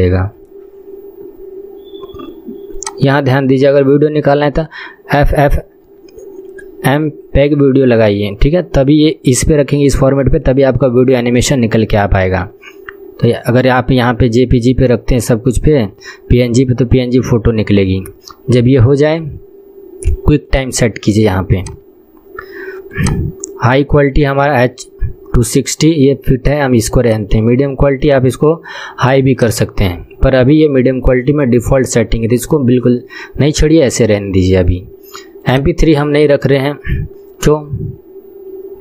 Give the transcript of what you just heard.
यहाँ ध्यान दीजिए, अगर वीडियो निकालना है तो FFmpeg वीडियो लगाइए, ठीक है, तभी ये इस पे रखेंगे, इस फॉर्मेट पे, तभी आपका वीडियो एनिमेशन निकल के आ पाएगा। तो अगर आप यहाँ पे JPG पे रखते हैं सब कुछ पे, PNG पे, तो PNG फ़ोटो निकलेगी। जब ये हो जाए क्विक टाइम सेट कीजिए। यहाँ पे हाई क्वालिटी हमारा H260 ये फिट है, हम इसको रहते हैं। मीडियम क्वालिटी आप इसको हाई भी कर सकते हैं, पर अभी ये मीडियम क्वालिटी में डिफ़ॉल्ट सेटिंग है, तो इसको बिल्कुल नहीं छोड़िए, ऐसे रहने दीजिए। अभी MP3 हम नहीं रख रहे हैं, क्यों?